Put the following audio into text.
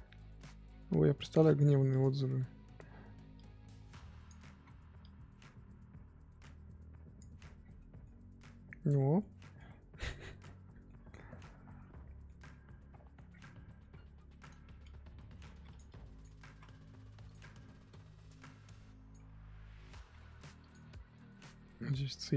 Ой, я представляю гневные отзывы. Ну. Здесь